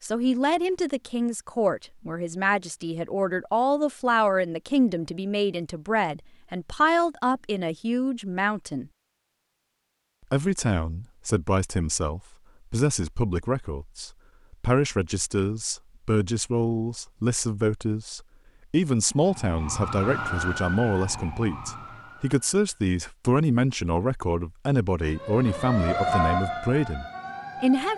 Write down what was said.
So he led him to the king's court, where his majesty had ordered all the flour in the kingdom to be made into bread and piled up in a huge mountain. Every town, said Bryce to himself, possesses public records, parish registers, burgess rolls, lists of voters. Even small towns have directories which are more or less complete. He could search these for any mention or record of anybody or any family of the name of Braden. In heaven,